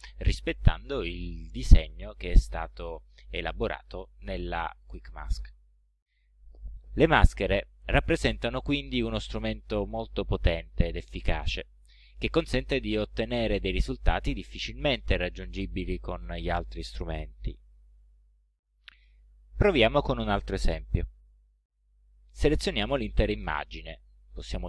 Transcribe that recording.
rispettando il disegno che è stato elaborato nella Quick Mask. Le maschere rappresentano quindi uno strumento molto potente ed efficace, che consente di ottenere dei risultati difficilmente raggiungibili con gli altri strumenti. Proviamo con un altro esempio. Selezioniamo l'intera immagine. Possiamo